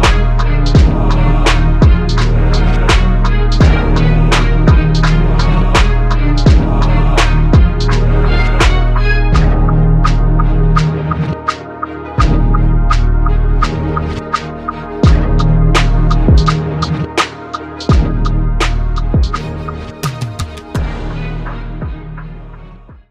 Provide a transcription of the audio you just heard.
(no speech)